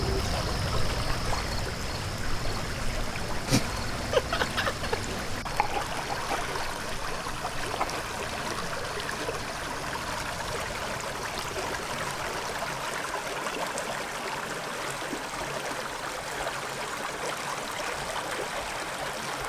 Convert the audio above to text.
(no speech)